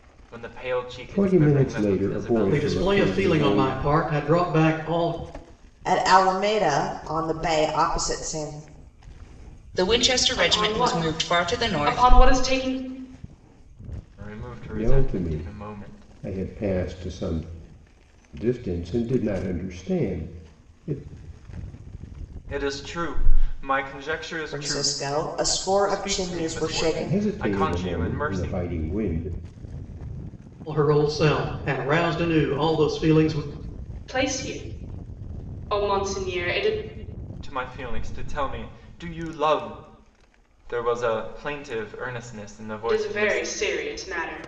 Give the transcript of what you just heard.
When the pale cheek 20 minutes later, the display of feeling on my part had brought back all... At Alameda, on the bay opposite San... The Winchester Regiment was moved far to the north. Upon what is taking... Removed her resentment in a moment. I had passed to some distance and did not understand. It is true. My conjecture is true. Francisco, a score of chimneys were shaken. I conjure you in mercy. Fighting wind. Her old self, and roused anew all those feelings. Place here. Oh, Monseigneur, To my feelings, to tell me, do you love? There was a plaintive earnestness in the voice. It is a very serious matter.